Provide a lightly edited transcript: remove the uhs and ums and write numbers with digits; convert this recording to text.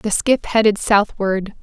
The skiff headed southward,